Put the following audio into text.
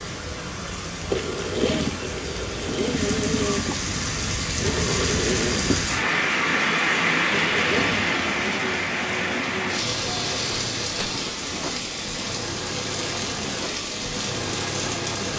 (no speech)